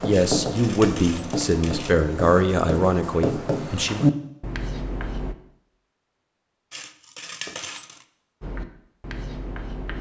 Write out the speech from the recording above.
Yes, you would be, said Miss Berengaria ironically, and she went.